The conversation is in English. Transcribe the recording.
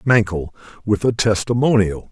Mankell with a testimonial.